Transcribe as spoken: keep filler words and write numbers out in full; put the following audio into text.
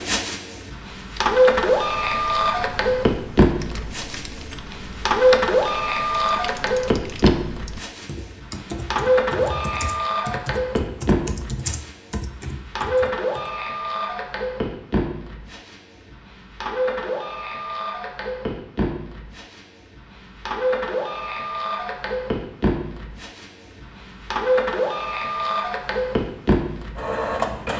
(no speech)